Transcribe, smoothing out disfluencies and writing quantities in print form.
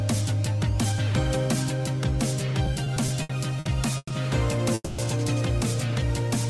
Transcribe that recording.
(no speech)